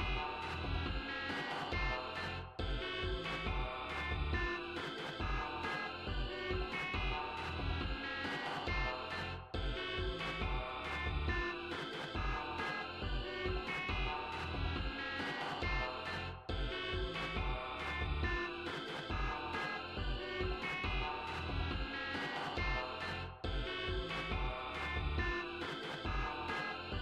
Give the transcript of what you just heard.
(no speech)